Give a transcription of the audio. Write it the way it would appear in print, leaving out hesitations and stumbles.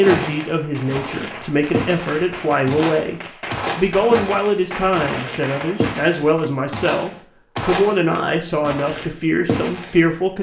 energies of his nature to make an effort at flying away. "Be going while it is time," said others, as well as myself, for one and I saw enough to fear some fearful